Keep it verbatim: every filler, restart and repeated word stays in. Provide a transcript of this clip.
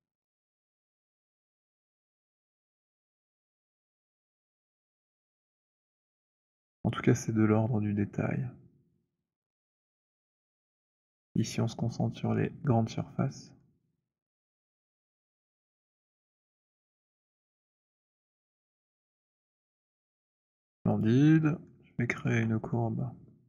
En tout cas, c'est de l'ordre du détail. Ici, on se concentre sur les grandes surfaces. Splendide. Je vais créer une courbe